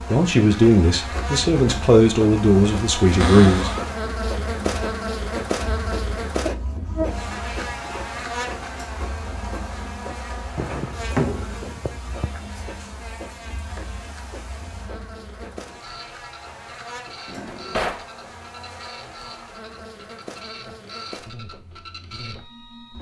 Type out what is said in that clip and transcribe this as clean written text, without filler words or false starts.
While she was doing this, the servants closed all the doors of the suite of rooms.